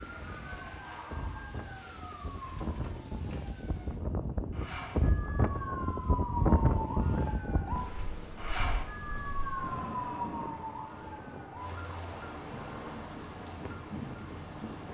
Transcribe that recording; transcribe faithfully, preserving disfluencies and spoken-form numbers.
(no speech)